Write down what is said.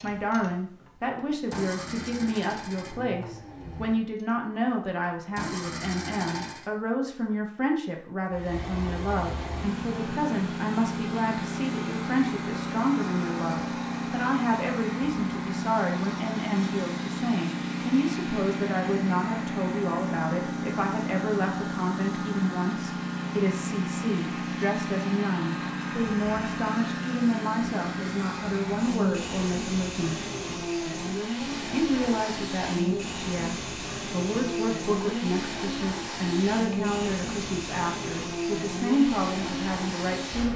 My darling, that wish of yours to give me up your place, when you did not know that I was happy with M.M., arose from your friendship rather than from your love, and for the present I must be glad to see that your friendship is stronger than your love. But I have every reason to be sorry when M.M. feels the same. Can you suppose that I would not have told you all about it, if I had ever left the convent even once? It is C.C., dressed as a nun, who, more astonished even than myself, does not utter one word or make a movement. "Do you realize what that means?" she asked. "A Wordsworth booklet next Christmas, and another calendar the Christmas after, with the same problems of having to write suitable